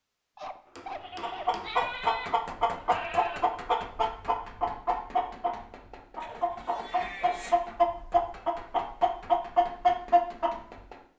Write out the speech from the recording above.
(no speech)